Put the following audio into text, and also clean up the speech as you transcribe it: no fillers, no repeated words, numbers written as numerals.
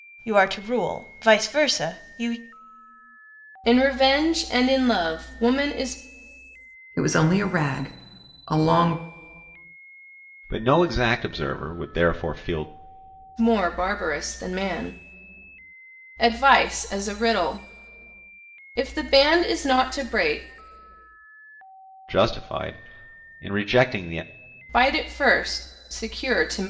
You are to rule. Vice versa, you... In revenge and in love, woman is... It was only a rag, a long... But no exact observer would therefore feel more barbarous than man. Advice as a riddle. If the band is not to break, justified in rejecting the... Bite it first, secure to...